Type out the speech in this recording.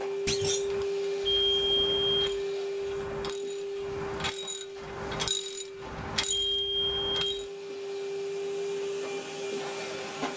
(no speech)